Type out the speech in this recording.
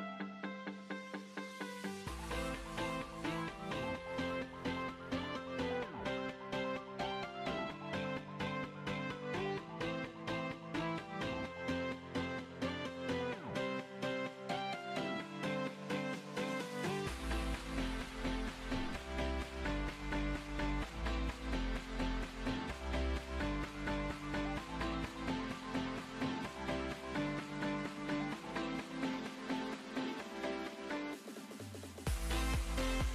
(no speech)